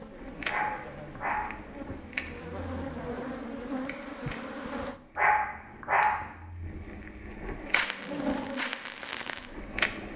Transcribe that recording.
(no speech)